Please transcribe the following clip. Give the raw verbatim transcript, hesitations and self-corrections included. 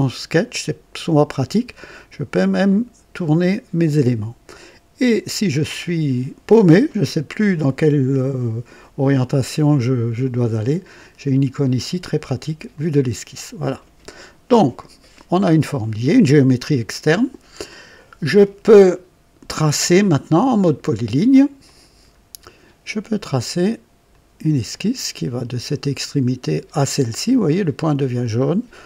En Sketch, c'est souvent pratique, je peux même tourner mes éléments. Et si je suis paumé, je ne sais plus dans quelle euh, orientation je, je dois aller, j'ai une icône ici très pratique, vue de l'esquisse. Voilà. Donc, on a une forme liée, une géométrie externe. Je peux tracer maintenant en mode polyligne. Je peux tracer une esquisse qui va de cette extrémité à celle-ci. Vous voyez, le point devient jaune.